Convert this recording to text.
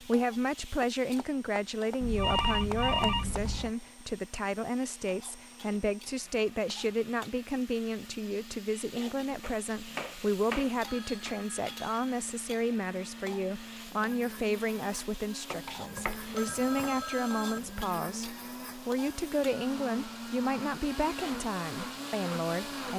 We have much pleasure in congratulating you upon your accession to the title and estates, and beg to state that should it not be convenient to you to visit England at present, we will be happy to transact all necessary matters for you, on your favoring us with instructions. Resuming after a moment's pause, were you to go to England, you might not be back in time, landlord,